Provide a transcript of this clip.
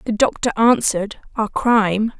The doctor answered, "Our crime."